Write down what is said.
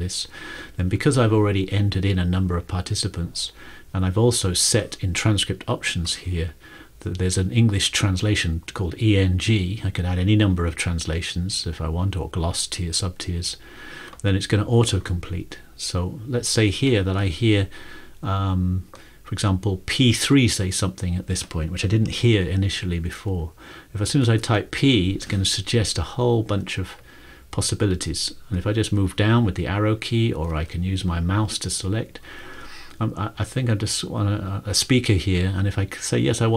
this, then because I've already entered in a number of participants, and I've also set in transcript options here that there's an English translation called ENG, I can add any number of translations if I want, or gloss tier, sub-tiers, then it's going to auto-complete. So let's say here that I hear, for example, P3 say something at this point, which I didn't hear initially before. If as soon as I type P, it's going to suggest a whole bunch of possibilities, and if I just move down with the arrow key, or I can use my mouse to select, I think I just want a speaker here, and if I say yes, I want